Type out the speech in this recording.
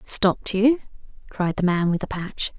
"Stopped you?" cried the man with the patch.